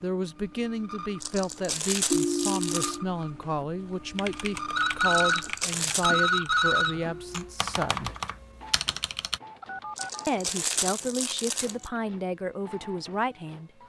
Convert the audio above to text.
There was beginning to be felt that deep and sombrous melancholy which might be called anxiety for the absent sun. Instead, he stealthily shifted the pine dagger over to his right hand